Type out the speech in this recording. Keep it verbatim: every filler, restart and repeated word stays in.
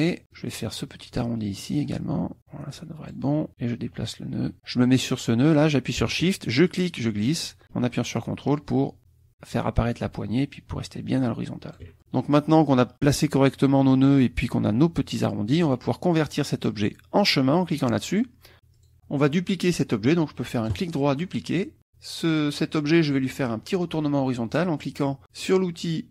Et je vais faire ce petit arrondi ici également. Voilà, ça devrait être bon. Et je déplace le nœud. Je me mets sur ce nœud là, j'appuie sur Shift, je clique, je glisse, en appuyant sur contrôle pour faire apparaître la poignée, puis pour rester bien à l'horizontale. Donc maintenant qu'on a placé correctement nos nœuds et puis qu'on a nos petits arrondis, on va pouvoir convertir cet objet en chemin en cliquant là-dessus. On va dupliquer cet objet, donc je peux faire un clic droit, dupliquer. Ce, cet objet, je vais lui faire un petit retournement horizontal en cliquant sur l'outil